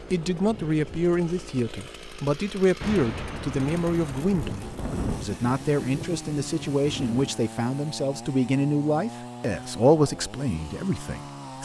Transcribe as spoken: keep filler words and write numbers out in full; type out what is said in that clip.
It did not reappear in the theater, but it reappeared to the memory of Gwynplaine. Was it not their interest in the situation in which they found themselves to begin a new life? Yes, all was explained, everything.